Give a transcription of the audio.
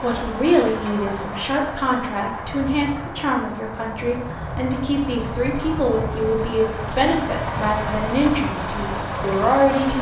What you really need is some sharp contrast to enhance the charm of your country, and to keep these 3 people with you will be a benefit rather than an injury to you. You're already